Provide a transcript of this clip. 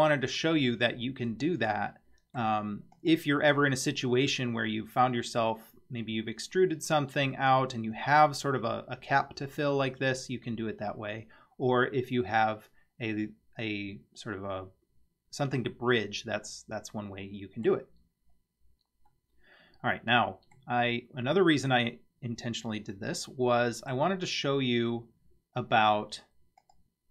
wanted to show you that you can do that. If you're ever in a situation where you found yourself, maybe you've extruded something out and you have sort of a cap to fill like this, you can do it that way. Or if you have a sort of something to bridge, that's one way you can do it. All right, now another reason I intentionally did this was I wanted to show you about